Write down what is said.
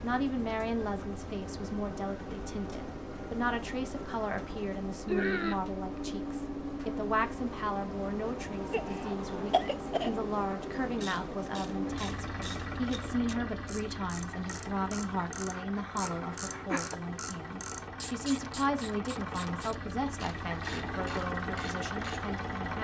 Not even Marian Leslie's face was more delicately tinted, but not a trace of color appeared in the smooth, marble-like cheeks. Yet the waxen pallor bore no trace of disease or weakness, and the large, curving mouth was of an intense purple. He had seen her but 3 times, and his throbbing heart lay in the hollow of her cold, white hand. "She seems surprisingly dignified and self-possessed, I fancied, for a girl in her position," commented